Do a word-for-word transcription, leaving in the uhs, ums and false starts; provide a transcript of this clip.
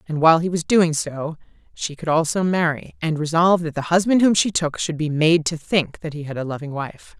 and while he was doing so, she could also marry and resolve that the husband whom she took should be made to think that he had a loving wife.